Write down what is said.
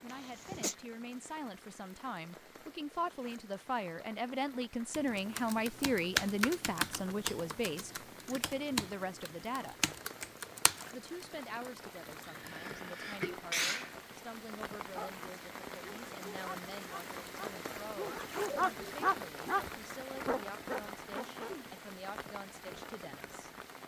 When I had finished, he remained silent for some time, looking thoughtfully into the fire and evidently considering how my theory and the new facts on which it was based would fit in with the rest of the data. The two spent hours together sometimes in the tiny parlor, stumbling over Berlin's difficulties and now and then walking to and fro. Conversationally, Priscilla to the Octagon Stitch, and from the Octagon Stitch to Dennis.